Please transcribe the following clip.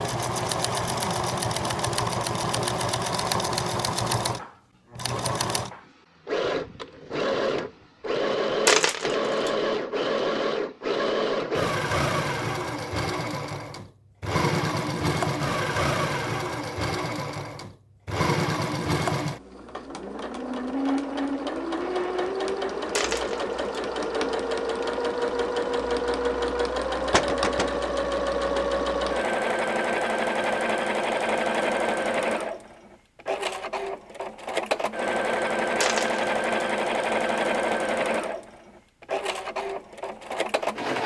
(no speech)